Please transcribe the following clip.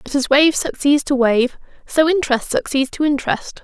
But as wave succeeds to wave, so interest succeeds to interest.